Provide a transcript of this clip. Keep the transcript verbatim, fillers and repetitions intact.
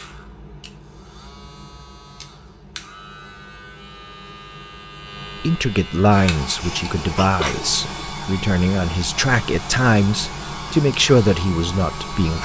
Intricate lines which he could devise, returning on his track at times to make sure that he was not being